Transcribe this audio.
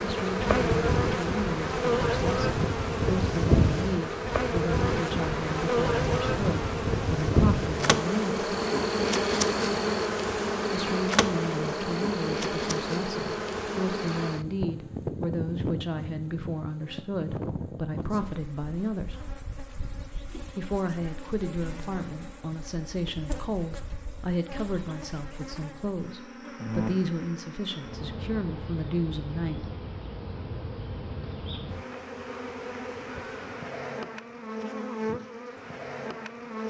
Storytelling basically limits the access. Those living in need will remember childhood before others will, whether profitable or not. Storytelling was to me the first lesson. Those living in need were those which I had before understood, but I profited by the others. Before I had quitted your apartment on a sensation of cold, I had covered myself with some clothes, but these were insufficient to secure me from the dews of night.